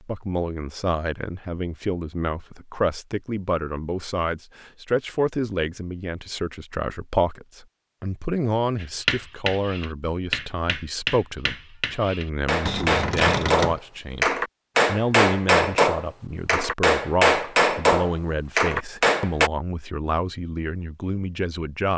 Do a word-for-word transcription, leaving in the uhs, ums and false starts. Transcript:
Buck Mulligan sighed, and having filled his mouth with a crust thickly buttered on both sides, stretched forth his legs and began to search his trouser pockets. On putting on his stiff collar and rebellious tie, he spoke to them, chiding them as he looked down his watch chain. An elderly man shot up near the spur of rock, a glowing red face. "Come along with your lousy leer and your gloomy Jesuit jibe,"